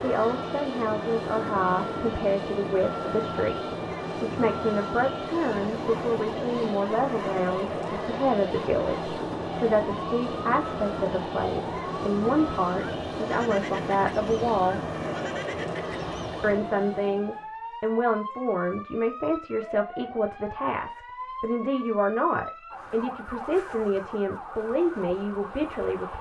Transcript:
The old stone houses are high compared to the width of the street, which makes an abrupt turn before reaching the more level ground at the head of the village, so that the steep aspect of the place in one part is almost like that of a wall. Or in some things, and well informed, you may fancy yourself equal to the task, but indeed you are not, and if you persist in the attempt, believe me, you will bitterly repent.